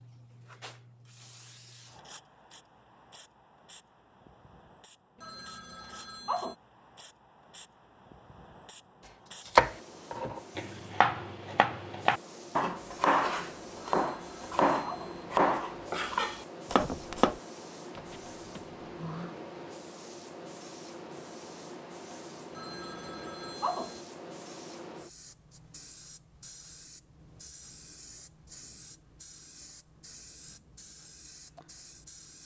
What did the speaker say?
(no speech)